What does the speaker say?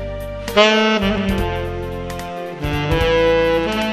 (no speech)